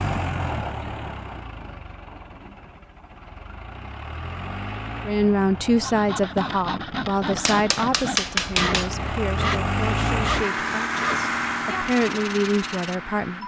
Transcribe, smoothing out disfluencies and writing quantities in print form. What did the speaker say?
Ran round two sides of the hall, while the side opposite to him was pierced with horseshoe-shaped arches, apparently leading to other apartments.